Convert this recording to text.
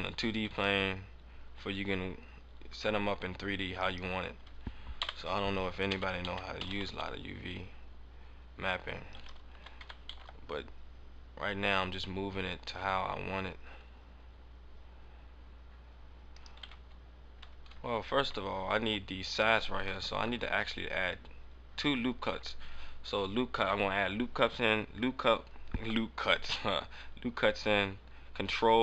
a 2D plane for you can set them up in 3D how you want it. So I don't know if anybody know how to use a lot of UV mapping, but right now I'm just moving it to how I want it. Well, first of all, I need these sides right here, so I need to actually add 2 loop cuts. So loop cut, I'm gonna add loop cuts in, loop cuts in, control